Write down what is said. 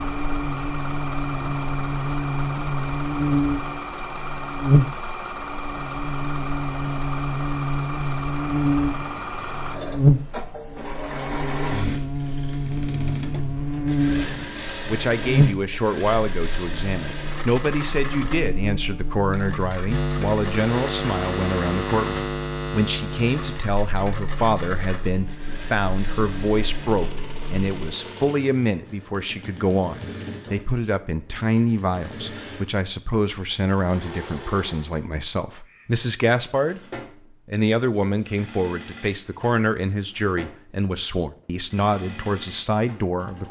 Which I gave you a short while ago to examine. Nobody said you did, answered the coroner dryly, while a general smile went around the courtroom. When she came to tell how her father had been found, her voice broke, and it was fully a minute before she could go on. They put it up in tiny vials, which I suppose were sent around to different persons like myself. Mrs. Gaspard? And the other woman came forward to face the coroner and his jury and was sworn. He nodded towards the side door of the